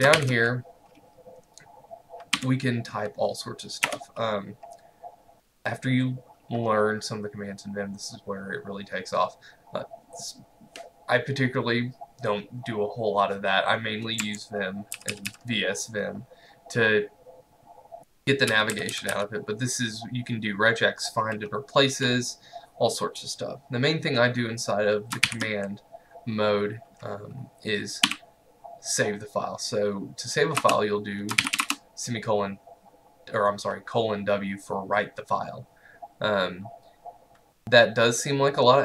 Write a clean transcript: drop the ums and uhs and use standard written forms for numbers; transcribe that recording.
down here, we can type all sorts of stuff. After you learn some of the commands in Vim, this is where it really takes off. I particularly don't do a whole lot of that. I mainly use Vim and VS Vim to get the navigation out of it, but this is, you can do regex, find and replaces, all sorts of stuff. The main thing I do inside of the command mode is save the file. So to save a file, you'll do semicolon, or I'm sorry, :W for write the file. That does seem like a lot of